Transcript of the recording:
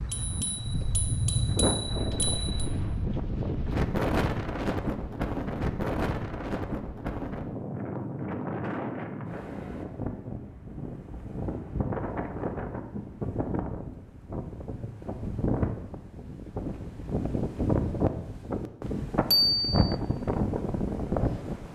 (no speech)